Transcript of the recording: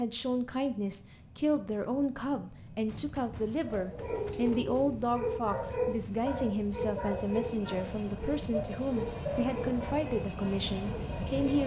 had shown kindness, killed their own cub, and took out the liver, and the old dog fox, disguising himself as a messenger from the person to whom he had confided the commission, came here